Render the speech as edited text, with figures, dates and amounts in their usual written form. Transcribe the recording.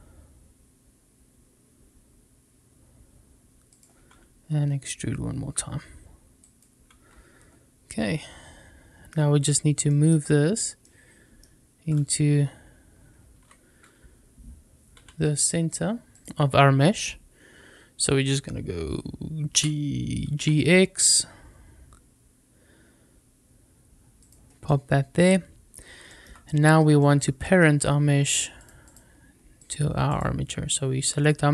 And extrude one more time. Okay, now we just need to move this into the center of our mesh. So we're just gonna go GX, pop that there, and now we want to parent our mesh to our armature. So we select our